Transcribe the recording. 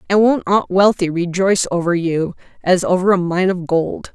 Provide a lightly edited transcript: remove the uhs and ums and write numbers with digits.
And won't Aunt Wealthy rejoice over you as over a mine of gold?